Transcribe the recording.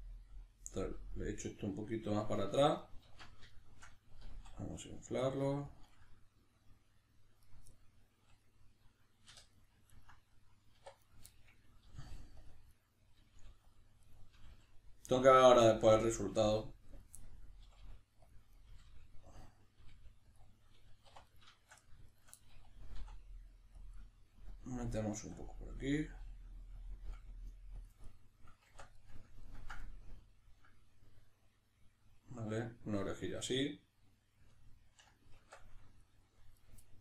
Le he hecho esto un poquito más para atrás. Vamos a inflarlo. Tengo que ver ahora después el resultado. Metemos un poco por aquí. Vale, una orejilla así.